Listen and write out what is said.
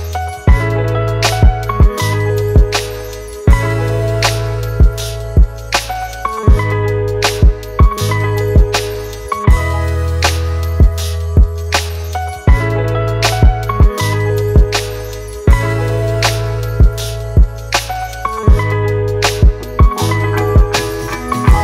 (no speech)